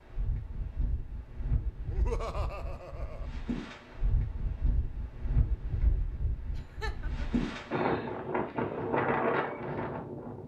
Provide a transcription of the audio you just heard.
(no speech)